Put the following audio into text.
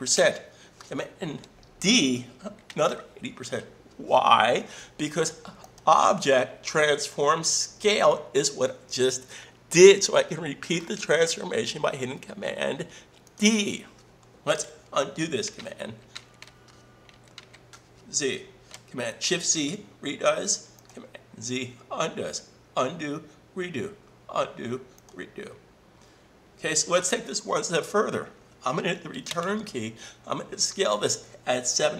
And D, another 80%. Why? Because object transform scale is what I just did. So I can repeat the transformation by hitting Command D. Let's undo this. Command Z. Command Shift Z redoes. Command Z undoes. Undo, redo. Undo, redo. Okay, so let's take this one step further. I'm going to hit the return key. I'm going to scale this at 70%.